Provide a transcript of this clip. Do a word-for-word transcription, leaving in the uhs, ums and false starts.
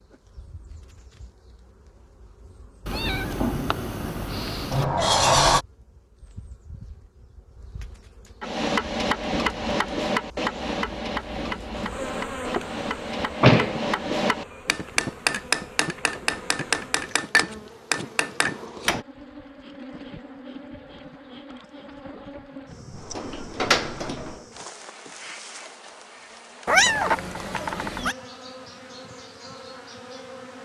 (no speech)